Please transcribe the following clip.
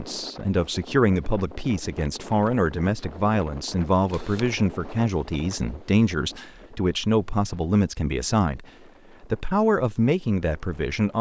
and of securing the public peace against foreign or domestic violence involve a provision for casualties and dangers to which no possible limits can be assigned. The power of making that provision